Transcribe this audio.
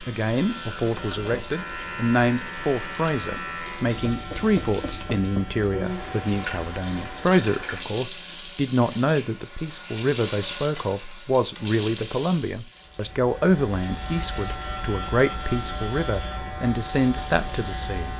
Again, a fort was erected and named Fort Fraser, making 3 forts in the interior of New Caledonia. Fraser, of course, did not know that the peaceful river they spoke of was really the Columbia. Let's go overland eastward to a great peaceful river and descend that to the sea.